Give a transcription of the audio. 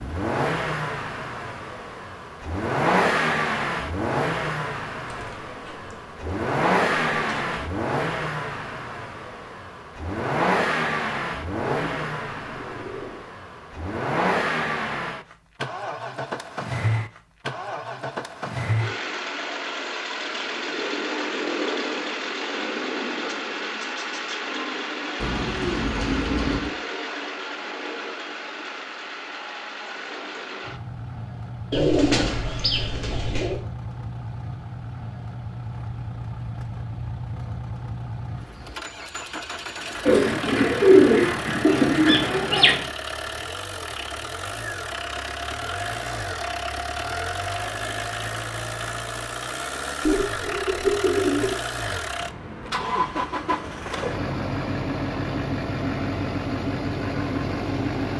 (no speech)